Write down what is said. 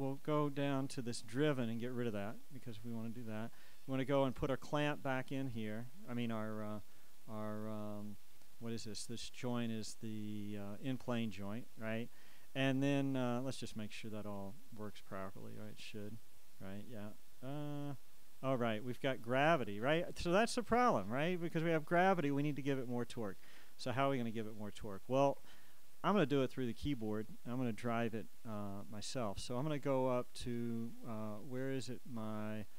We'll go down to this driven and get rid of that because we want to do that. We want to go and put our clamp back in here. I mean our what is this? This joint is the in-plane joint, right? And then let's just make sure that all works properly, right? It should, right? Yeah. All right, we've got gravity, right? So that's the problem, right? Because we have gravity, we need to give it more torque. So how are we going to give it more torque? Well, I'm going to do it through the keyboard. I'm going to drive it myself. So I'm going to go up to, where is it? My